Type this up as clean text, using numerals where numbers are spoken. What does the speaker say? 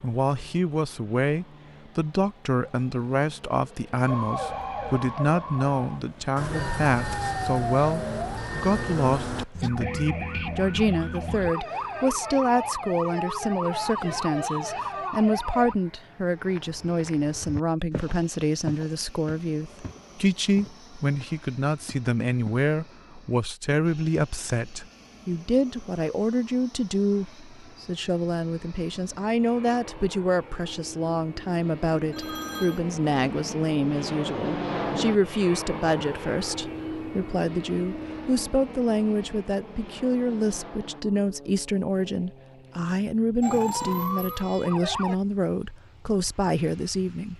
While he was away, the doctor and the rest of the animals, who did not know the jungle path so well, got lost in the deep. Georgina III was still at school under similar circumstances, and was pardoned her egregious noisiness and romping propensities under the score of youth. Kichi, when he could not see them anywhere, was terribly upset. "You did what I ordered you to do," said Chauvelin with impatience. "I know that, but you were a precious long time about it." Reuben's nag was lame as usual. "She refused to budge at first," replied the Jew, who spoke the language with that peculiar lisp which denotes Eastern origin. "I and Reuben Goldstein met a tall Englishman on the road, close by here this evening.